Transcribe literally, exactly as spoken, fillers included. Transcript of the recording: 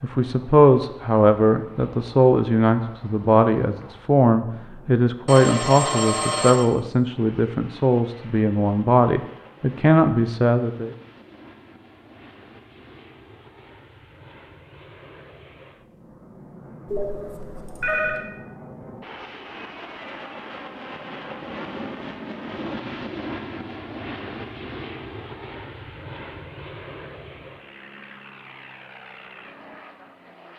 If we suppose, however, that the soul is united to the body as its form, it is quite impossible for several essentially different souls to be in one body. It cannot be said that they